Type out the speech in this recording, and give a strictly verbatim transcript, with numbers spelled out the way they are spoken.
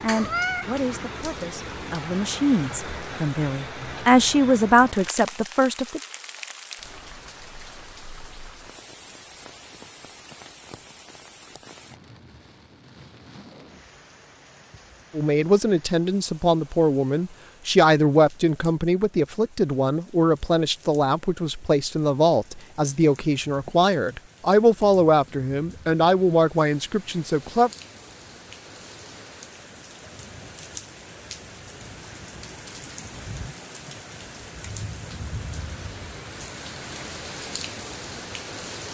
And what is the purpose of the machines? From Billy, as she was about to accept the first of the... maid was in attendance upon the poor woman. She either wept in company with the afflicted one, or replenished the lamp which was placed in the vault, as the occasion required. I will follow after him, and I will mark my inscription so clever...